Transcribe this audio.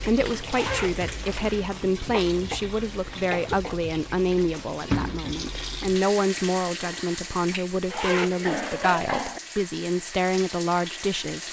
And it was quite true that if Hetty had been plain, she would have looked very ugly and unamiable at that moment, and no one's moral judgment upon her would have been in the least beguiled. Busy in staring at the large dishes,